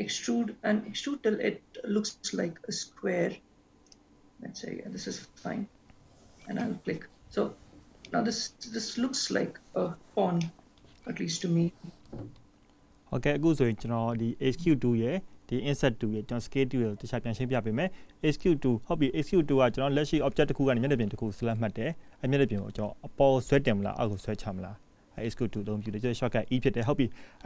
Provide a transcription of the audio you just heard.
extrude till it looks like a square. Let's say this is fine, and I'll click. So now this looks like a pawn, at least to me. Okay, go so the HQ2 here, the insert 2 here, scale 2 to type and shape up in HQ2, hobby HQ2 are let's see object to and minute to select matter. I made a pause sweat them la, I'll sweat hamla. HQ2 don't you just shock at each hobby.